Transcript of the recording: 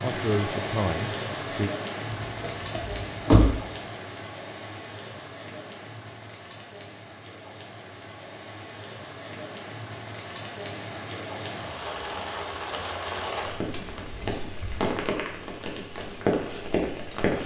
after a little time,